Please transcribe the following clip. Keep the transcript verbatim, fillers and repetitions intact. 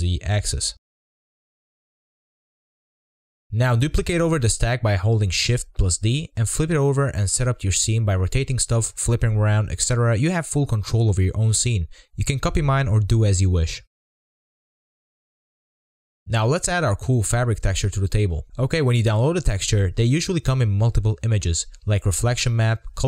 Z-axis. Now duplicate over the stack by holding Shift plus D and flip it over and set up your scene by rotating stuff, flipping around, et cetera. You have full control over your own scene. You can copy mine or do as you wish. Now let's add our cool fabric texture to the table. Okay, when you download a texture, they usually come in multiple images, like reflection map, color